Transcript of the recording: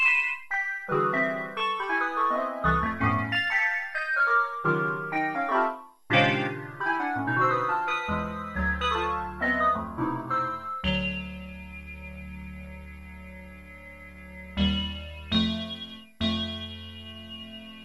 (no speech)